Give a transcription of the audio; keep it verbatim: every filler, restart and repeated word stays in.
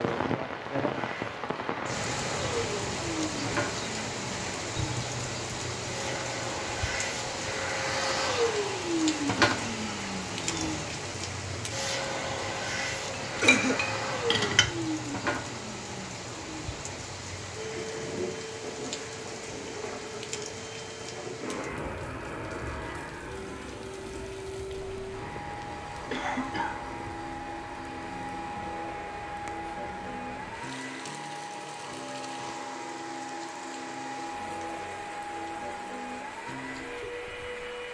(no speech)